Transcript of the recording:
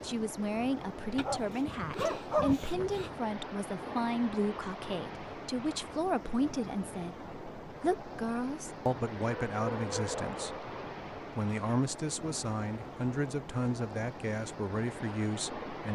She was wearing a pretty turban hat, and pinned in front was a fine blue cockade, to which Flora pointed and said, "Look, girls." All but wipe it out of existence. When the armistice was signed, hundreds of tons of that gas were ready for use, and